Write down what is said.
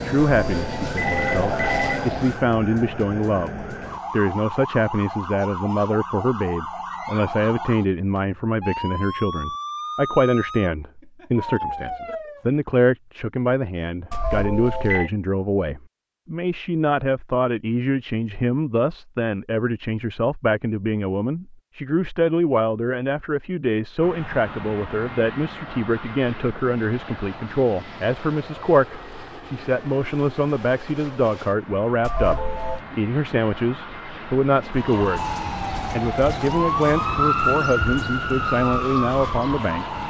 True happiness, he said to himself, is to be found in bestowing love. There is no such happiness as that of the mother for her babe, unless I have attained it in mine for my vixen and her children. I quite understand, in the circumstances. Then the cleric shook him by the hand, got into his carriage, and drove away. May she not have thought it easier to change him thus than ever to change herself back into being a woman? She grew steadily wilder, and after a few days so intractable with her that Mr. Tebrick again took her under his complete control. As for Mrs. Quark, she sat motionless on the back seat of the dog-cart, well wrapped up, eating her sandwiches, but would not speak a word. And without giving a glance to her poor husband, who stood silently now upon the bank,